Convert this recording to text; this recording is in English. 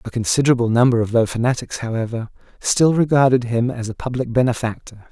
A considerable number of low fanatics, however, still regarded him as a public benefactor